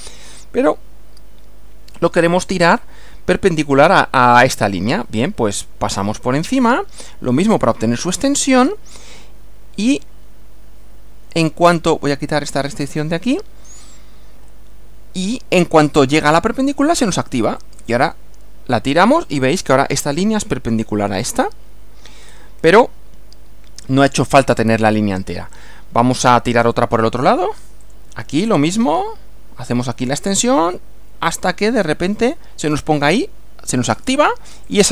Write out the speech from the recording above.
pero lo queremos tirar perpendicular a esta línea. Bien, pues pasamos por encima, lo mismo para obtener su extensión, y en cuanto, voy a quitar esta restricción de aquí, y en cuanto llega a la perpendicular se nos activa, y ahora la tiramos y veis que ahora esta línea es perpendicular a esta, pero no ha hecho falta tener la línea entera. Vamos a tirar otra por el otro lado, aquí lo mismo, hacemos aquí la extensión, hasta que de repente se nos ponga ahí, se nos activa, y esa